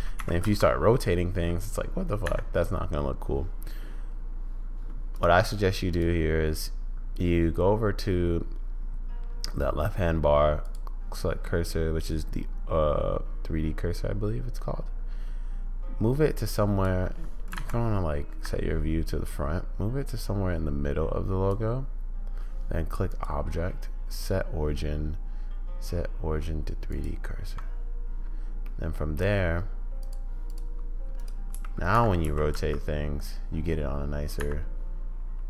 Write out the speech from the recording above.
And if you start rotating things, it's like, what the fuck? That's not gonna look cool. What I suggest you do here is you go over to that left hand bar, select cursor, which is the 3D cursor, I believe it's called. Move it to somewhere. You don't want to like set your view to the front. Move it to somewhere in the middle of the logo. Then click Object, set origin to 3D cursor. Then from there, now when you rotate things, you get it on a nicer